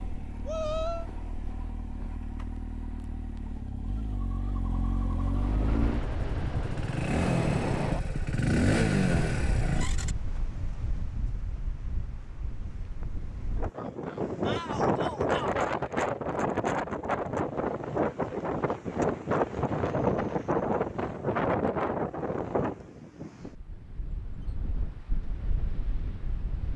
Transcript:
(no speech)